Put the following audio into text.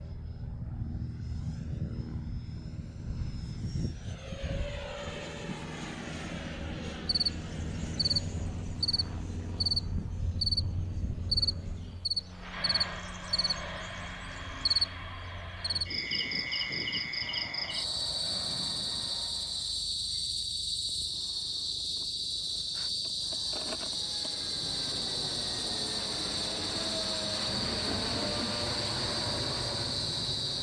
(no speech)